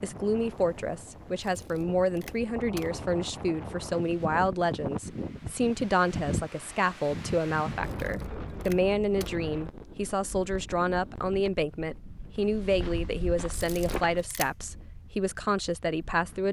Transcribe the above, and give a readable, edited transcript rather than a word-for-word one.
This gloomy fortress, which has for more than 300 years furnished food for so many wild legends, seemed to Dantes like a scaffold to a malefactor. The man in a dream, he saw soldiers drawn up on the embankment. He knew vaguely that he was ascending a flight of steps. He was conscious that he passed through a